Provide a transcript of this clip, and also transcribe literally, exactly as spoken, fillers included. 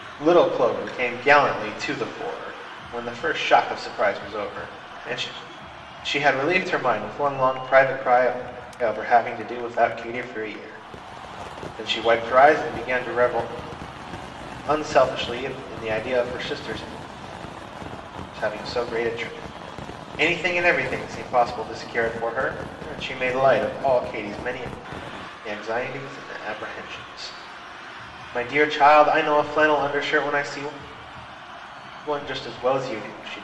Little Clover came gallantly to the fore when the first shock of surprise was over, and she, she had relieved her mind with one long private cry over having to do without Katie for a year. Then she wiped her eyes and began to revel unselfishly in the idea of her sisters having so great a treat. Anything and everything seemed possible to secure it for her, and she made light of all Katie's many anxieties and apprehensions. "My dear child, I know a flannel undershirt when I see one just as well as you do," she